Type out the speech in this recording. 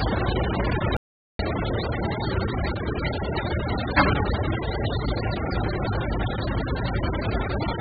(no speech)